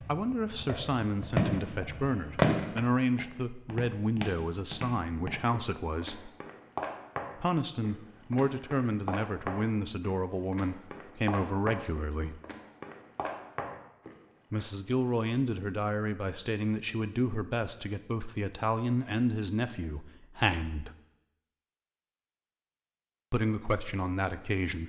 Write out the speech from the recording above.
I wonder if Sir Simon sent him to fetch Bernard, and arranged the red window as a sign which house it was. Coniston, more determined than ever to win this adorable woman, came over regularly. Mrs. Gilroy ended her diary by stating that she would do her best to get both the Italian and his nephew hanged. Putting the question on that occasion,